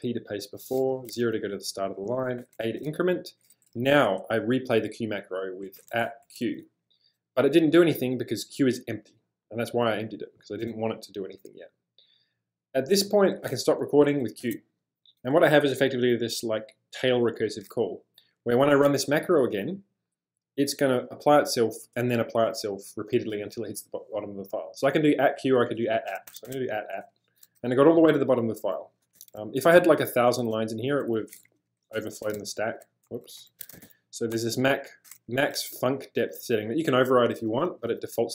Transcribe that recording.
P to paste before, 0 to go to the start of the line, A to increment. Now I replay the Q macro with @Q, but it didn't do anything because Q is empty, and that's why I emptied it, because I didn't want it to do anything yet. At this point, I can stop recording with Q. And what I have is effectively this like tail recursive call, where when I run this macro again, it's going to apply itself and then apply itself repeatedly until it hits the bottom of the file. So I can do @Q or I can do @. So I'm going to do @. And I got all the way to the bottom of the file. If I had like 1,000 lines in here, it would have overflowed in the stack. Whoops. So there's this max func depth setting that you can override if you want, but it defaults